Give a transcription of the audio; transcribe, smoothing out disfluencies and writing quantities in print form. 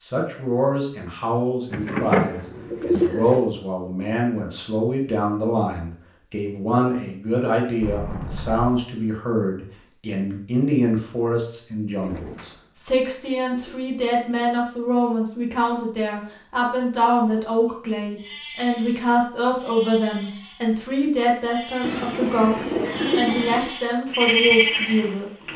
Such roars and howls and cries as arose while the man went slowly down the line gave one a good idea of the sounds to be heard in Indian forests and jungles. 63 dead men of the Romans we counted there, up and down that oak glade, and we cast earth over them, and 3 dead dastards of the Goths, and we left them for the wolves to deal with.